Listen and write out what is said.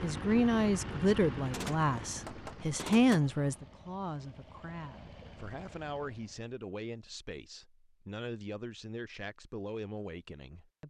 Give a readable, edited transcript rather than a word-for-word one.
His green eyes glittered like glass. His hands were as the claws of a crab. For half an hour, he sent it away into space, none of the others in their shacks below him awakening.